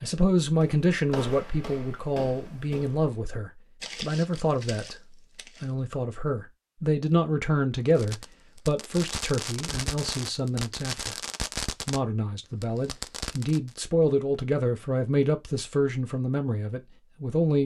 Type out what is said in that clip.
I suppose my condition was what people would call being in love with her, but I never thought of that. I only thought of her. They did not return together, but first Turkey and Elsie some minutes after. Modernized the ballad, indeed spoiled it altogether, for I have made up this version from the memory of it, with only